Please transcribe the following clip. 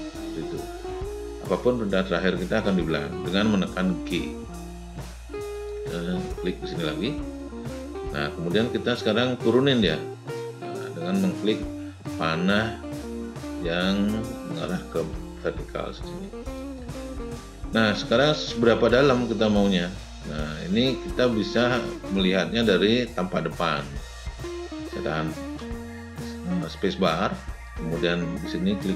Itu. Apapun perintah terakhir kita akan di belakang dengan menekan G. Klik di sini lagi. Nah, kemudian kita sekarang turunin ya. Nah, dengan mengklik panah yang mengarah ke vertikal sini. Nah, sekarang seberapa dalam kita maunya? Nah, ini kita bisa melihatnya dari tanpa depan. Saya tahan spacebar, kemudian di sini klik